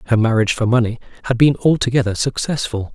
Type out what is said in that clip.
Her marriage for money had been altogether successful.